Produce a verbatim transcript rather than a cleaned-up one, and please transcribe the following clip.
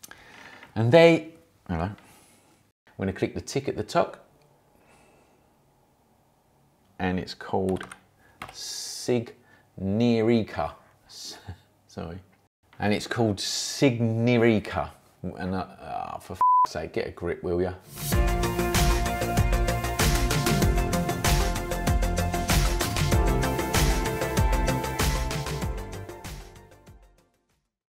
And they, all right, I'm going to click the tick at the top, and it's called Signirica. Sorry. And it's called Signirica. And uh, oh, for f***'s sake, get a grip, will ya?